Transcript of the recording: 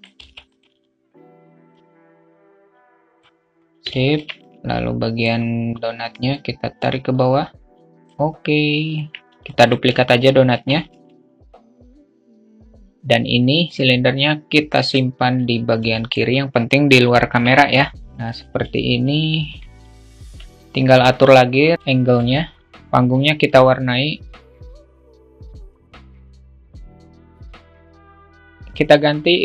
Sip. Lalu bagian donatnya kita tarik ke bawah. Oke, kita duplikat aja donatnya. Dan ini silindernya kita simpan di bagian kiri, yang penting di luar kamera ya. Nah, seperti ini. Tinggal atur lagi angle-nya. Panggungnya kita warnai. Kita ganti